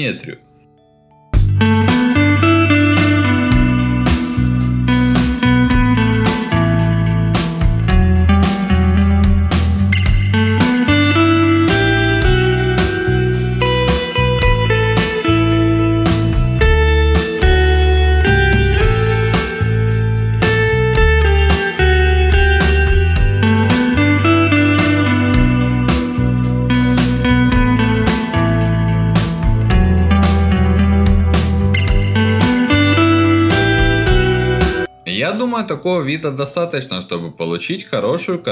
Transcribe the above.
геометрию. Я думаю, такого вида достаточно, чтобы получить хорошую картину.